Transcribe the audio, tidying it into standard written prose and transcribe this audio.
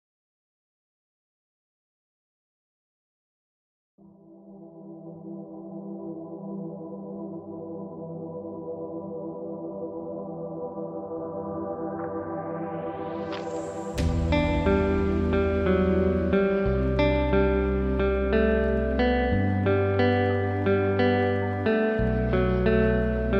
(no speech)